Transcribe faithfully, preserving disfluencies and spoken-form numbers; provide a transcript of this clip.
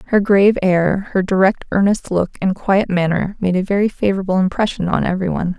Her grave air, her direct, earnest look and quiet manner made a very favorable impression on everyone.